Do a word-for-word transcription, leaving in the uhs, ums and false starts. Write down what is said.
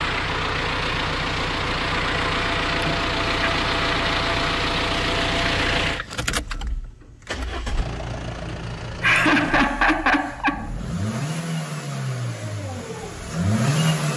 (no speech)